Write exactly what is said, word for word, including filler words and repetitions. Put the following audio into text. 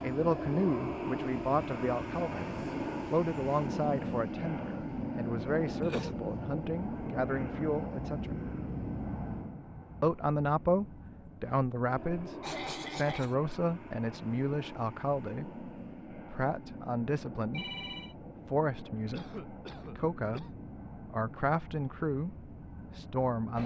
A little canoe, which we bought of the alcaldes, floated alongside for a tender, and was very serviceable in hunting, gathering fuel, et cetera. Float on the Napo, down the rapids, Santa Rosa and its mulish alcalde, Pratt on discipline, forest music, coca, our craft and crew, storm on